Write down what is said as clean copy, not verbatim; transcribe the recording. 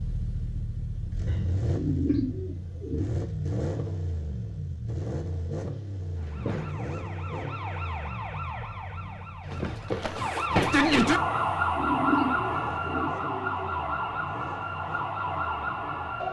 (no speech)